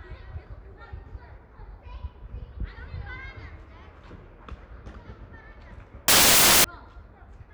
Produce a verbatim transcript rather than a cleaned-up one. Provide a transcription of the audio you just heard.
(no speech)